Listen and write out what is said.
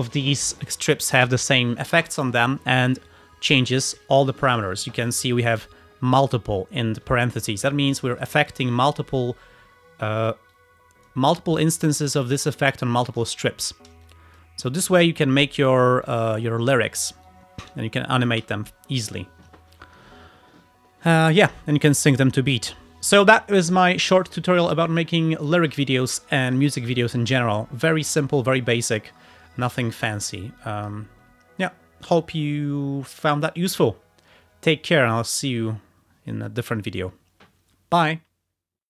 of these strips have the same effects on them and changes all the parameters. You can see we have multiple in the parentheses. That means we're affecting multiple instances of this effect on multiple strips. So this way you can make your lyrics and you can animate them easily. Yeah, and you can sync them to beat. So that is my short tutorial about making lyric videos and music videos in general. Very simple, very basic, nothing fancy. Yeah, hope you found that useful. Take care and I'll see you in a different video. Bye!